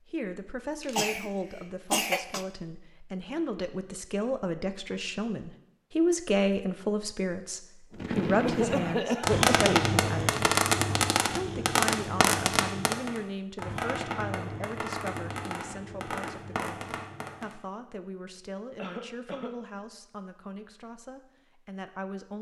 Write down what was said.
Here, the professor laid hold of the fossil skeleton and handled it with the skill of a dexterous showman. He was gay and full of spirits. He rubbed his hands and studied his attitude. Don't decline the honor of having given your name to the first island ever discovered in the central parts of the globe. Have thought that we were still in our cheerful little house on the Königstrasse, and that I was only